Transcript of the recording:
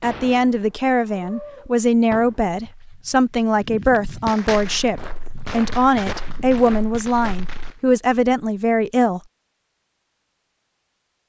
At the end of the caravan was a narrow bed, something like a berth on board ship, and on it a woman was lying, who was evidently very ill.